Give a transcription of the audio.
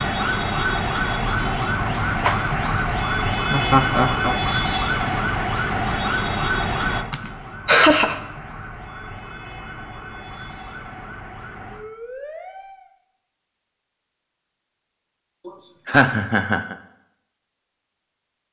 (no speech)